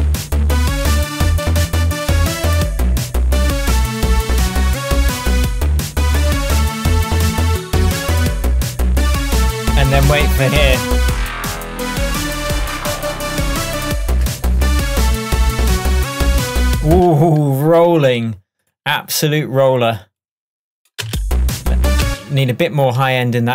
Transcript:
And then wait for here. Ooh, rolling. Absolute roller. Need a bit more high end in that.